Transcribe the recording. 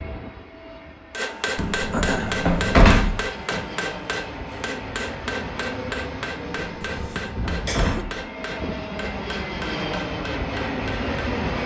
(no speech)